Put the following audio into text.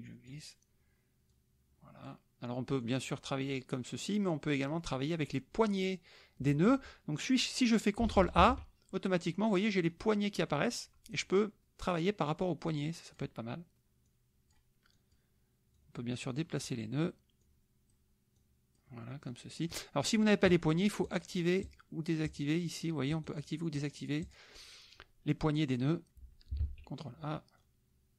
Je glisse. Voilà. Alors on peut bien sûr travailler comme ceci, mais on peut également travailler avec les poignées des nœuds. Donc si je fais CTRL A, automatiquement, vous voyez, j'ai les poignées qui apparaissent, et je peux travailler par rapport aux poignées, ça peut être pas mal. On peut bien sûr déplacer les nœuds. Voilà, comme ceci. Alors si vous n'avez pas les poignées, il faut activer ou désactiver. Ici, vous voyez, on peut activer ou désactiver les poignées des nœuds. CTRL A.